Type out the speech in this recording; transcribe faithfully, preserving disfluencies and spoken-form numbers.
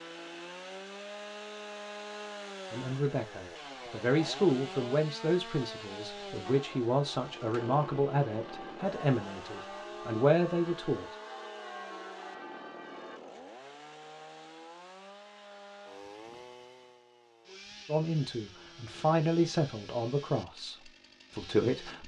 And Rebecca, the very school from whence those principles, of which he was such a remarkable adept, had emanated, and where they were taught. Gone into, and finally settled on the cross. To it,